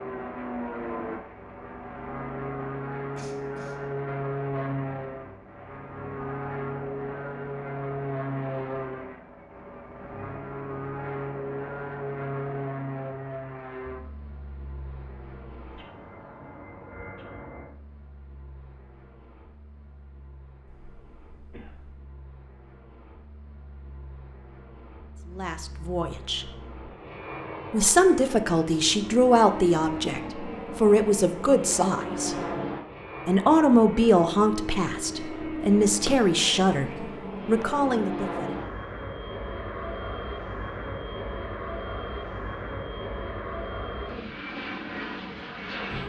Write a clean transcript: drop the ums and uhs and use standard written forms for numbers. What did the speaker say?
Last voyage. With some difficulty, she drew out the object, for it was of good size. An automobile honked past, and Miss Terry shuddered, recalling the pathetic.